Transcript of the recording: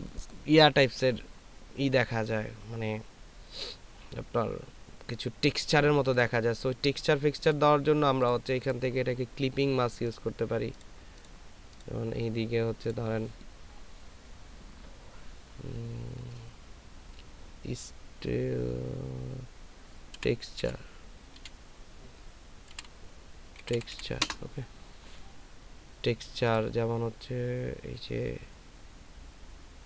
টাইপসের দেখা যায়, মানে আপনার কিছু টেক্সচারের মতো দেখা যায়। সো টেক্সচার ফিক্সচার দেওয়ার জন্য আমরা হচ্ছে এখান থেকে এটাকে ক্লিপিং মাস্ক ইউজ করতে পারি। যেমন এইদিকে হচ্ছে ধরেন টেক্সচার ওকে, টেক্সচার যেমন হচ্ছে এই যে